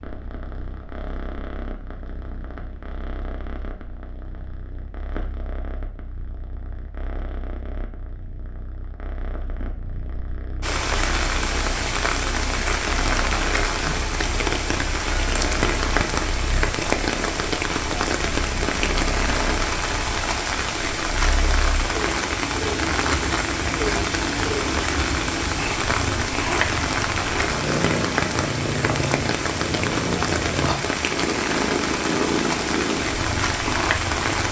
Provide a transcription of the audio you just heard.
(no speech)